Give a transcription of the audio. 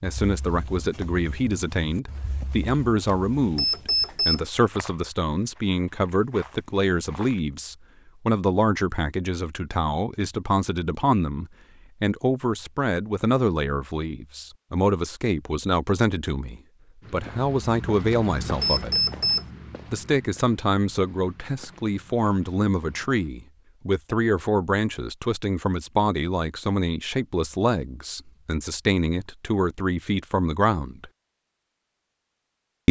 As soon as the requisite degree of heat is attained, the embers are removed, and the surface of the stones being covered with thick layers of leaves, one of the larger packages of tutao is deposited upon them, and overspread with another layer of leaves. A mode of escape was now presented to me, but how was I to avail myself of it? The stick is sometimes a grotesquely formed limb of a tree, with 3 or 4 branches twisting from its body like so many shapeless legs, and sustaining it 2 or 3 feet from the ground.